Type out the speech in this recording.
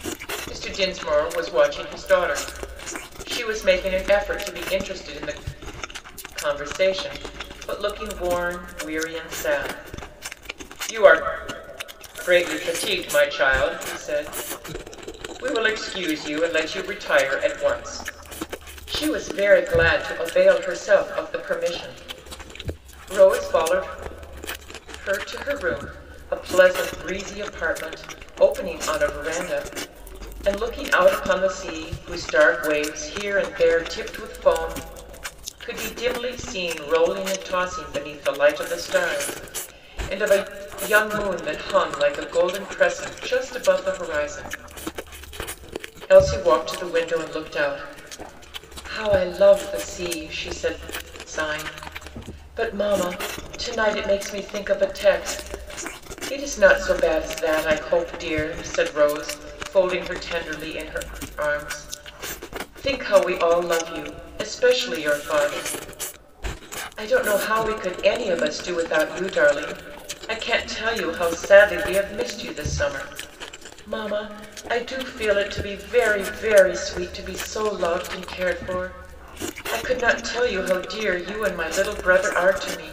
Mr. Dinsmore was watching his daughter. She was making an effort to be interested in the conversation, but looking worn, weary, and sad. "You are greatly fatigued, my child," he said. "We will excuse you and let you retire at once." She was very glad to avail herself of the permission. Rose followed her to her room, a pleasant, breezy apartment opening on a veranda, and looking out upon the sea, whose dark waves, here and there tipped with foam, could be dimly seen rolling and tossing beneath the light of the stars, and of a young moon that hung like a golden crescent just above the horizon. Elsie walked to the window and looked out. "How I love the sea," she said, sighing. "But, Mamma, tonight it makes me think of a text." "It is not so bad as that, I hope, dear," said Rose, folding her tenderly in her arms. "Think how we all love you, especially your father. I don't know how we could any of us do without you, darling. I can't tell you how sadly we have missed you this summer. Mamma, I do feel it to be very, very sweet to be so loved and cared for. I could not tell you how dear you and my little brother are to me.